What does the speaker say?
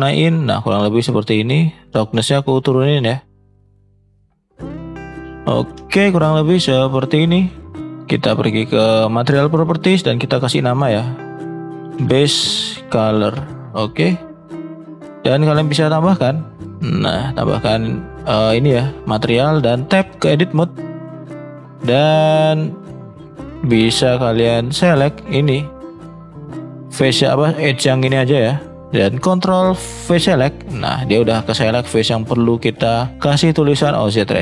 Nah kurang lebih seperti ini. Darkness-nya aku turunin ya. Oke, kurang lebih seperti ini. Kita pergi ke material properties dan kita kasih nama ya, base color. Oke. Dan kalian bisa tambahkan. Nah, tambahkan ini ya, material dan tap ke edit mode. Dan bisa kalian select ini face edge yang ini aja ya. Dan control face select. Nah, dia udah ke select face yang perlu kita kasih tulisan OZ